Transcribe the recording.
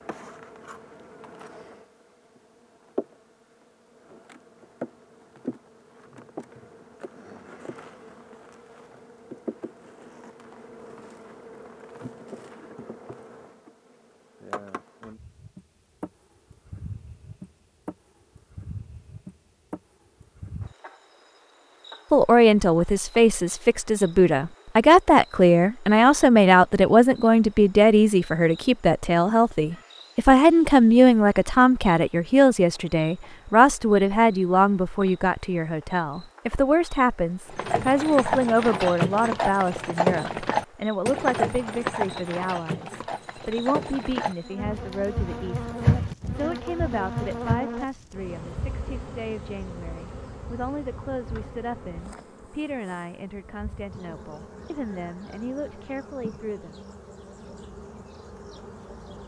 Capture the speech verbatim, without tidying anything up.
Oriental with his face as fixed as a Buddha. I got that clear, and I also made out that it wasn't going to be dead easy for her to keep that tail healthy. If I hadn't come mewing like a tomcat at your heels yesterday, Rasta would have had you long before you got to your hotel. If the worst happens, Kaiser will fling overboard a lot of ballast in Europe, and it will look like a big victory for the Allies. But he won't be beaten if he has the road to the east. So it came about that at five past three on the sixteenth day of January, with only the clothes we stood up in, Peter and I entered Constantinople. Given them, and he looked carefully through them.